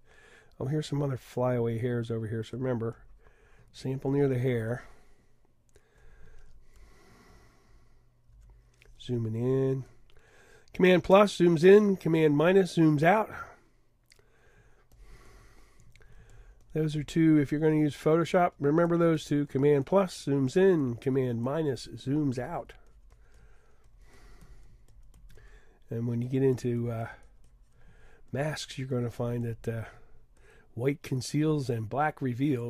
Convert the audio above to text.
Oh, here's some other flyaway hairs over here. So remember, sample near the hair. Zooming in. Command plus zooms in. Command minus zooms out. Those are two. If you're going to use Photoshop, remember those two. Command plus zooms in. Command minus zooms out. And when you get into masks, you're going to find that white conceals and black reveals.